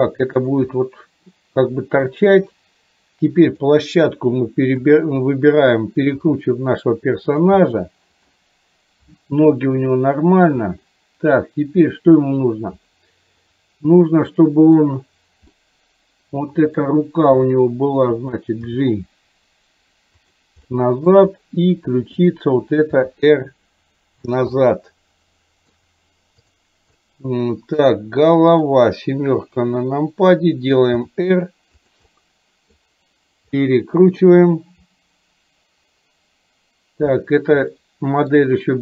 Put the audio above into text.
Так, это будет вот как бы торчать. Теперь площадку мы выбираем, перекручиваем нашего персонажа. Ноги у него нормально. Так, теперь что ему нужно? Нужно, чтобы он... Вот эта рука у него была, значит, G назад. И ключица вот это R назад. Так, голова, семерка на нампаде. Делаем R. Перекручиваем. Так, эта модель еще